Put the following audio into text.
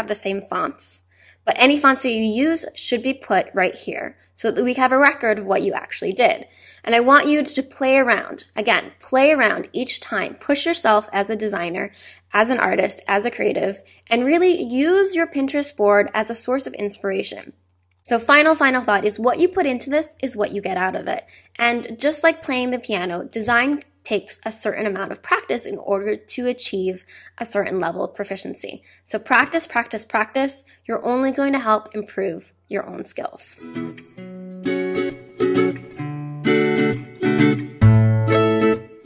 the same fonts. But any fonts that you use should be put right here so that we have a record of what you actually did. And I want you to play around. Again, play around each time. Push yourself as a designer, as an artist, as a creative, and really use your Pinterest board as a source of inspiration. So final thought is what you put into this is what you get out of it. And just like playing the piano, design takes a certain amount of practice in order to achieve a certain level of proficiency. So practice. You're only going to help improve your own skills.